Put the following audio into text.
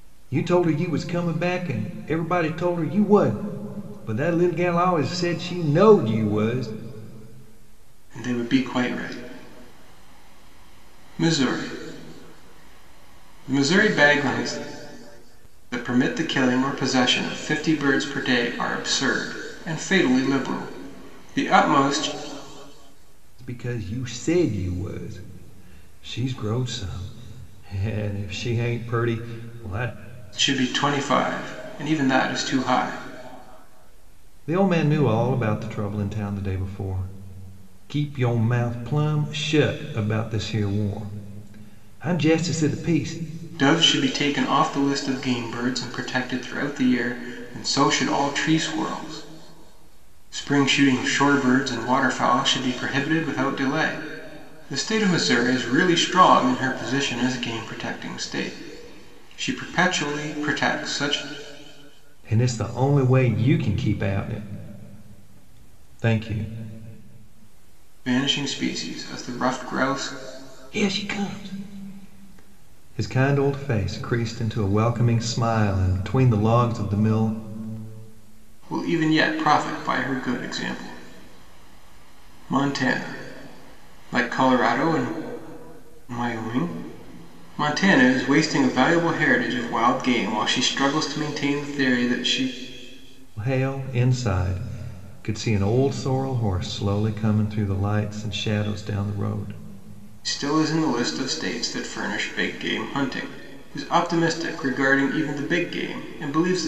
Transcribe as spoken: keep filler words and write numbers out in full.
You told her you was coming back and everybody told her you wasn't. But that little gal always said she knowed you was. And they would be quite right. Missouri. The Missouri bag limits that permit the killing or possession of fifty birds per day are absurd and fatally liberal. The utmost is because you said you was. She's growed some. And if she ain't pretty, well, that should be twenty-five, and even that is too high. The old man knew all about the trouble in town the day before. Keep your mouth plumb shut about this here war. I'm justice of the peace. Doves should be taken off the list of game birds and protected throughout the year, and so should all tree squirrels. Spring shooting of shorebirds and waterfowl should be prohibited without delay. The state of Missouri is really strong in her position as a game-protecting state. She perpetually protects such... And it's the only way you can keep out it. Thank you. Vanishing species as the ruffed grouse. Here she comes. His kind old face creased into a welcoming smile, and between the logs of the mill will even yet profit by her good example. Montana. Like Colorado and Wyoming, Montana is wasting a valuable heritage of wild game while she struggles to maintain the theory that she... Hale, inside, could see an old sorrel horse slowly coming through the lights and shadows down the road. Still is in the list of states that furnish big game hunting, is optimistic regarding even the big game, and believes that